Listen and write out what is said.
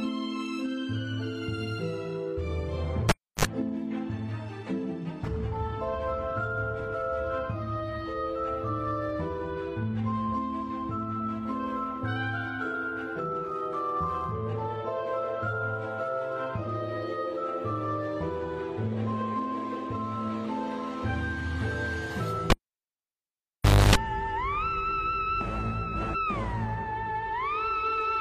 (no speech)